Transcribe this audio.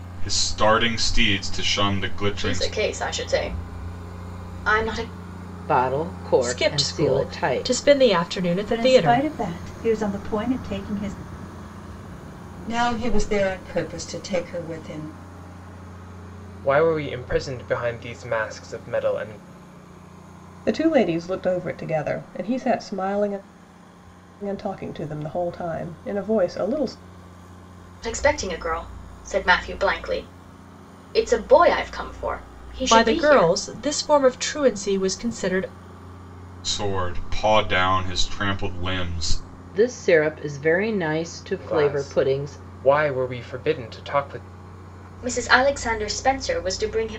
his starting steeds to shun the glittering... She's a case, I should say. I'm not a... Bottle, cork, skipped and school seal it tight. To spend the afternoon at the theater. In spite of that, he was on the point of taking his... Now he was there on purpose to take her with him. Why were we imprisoned behind these masks of metal and... The two ladies looked over it together, and he sat smiling and talking to them the whole time, in a voice a little... Expecting a girl, said Matthew blankly. It's a boy I've come for. He should be here. By the girls, this form of truancy was considered... Sword, paw down his trampled limbs. This syrup is very nice to flavor puddings. Why were we forbidden to talk with... Mrs. Alexander Spencer was to bring him